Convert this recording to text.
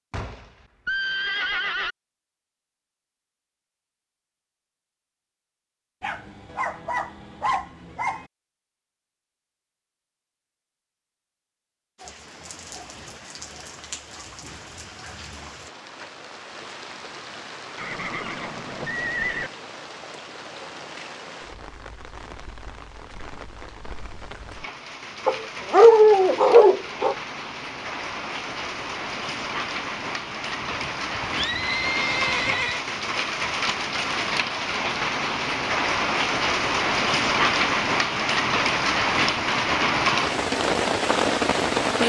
(no speech)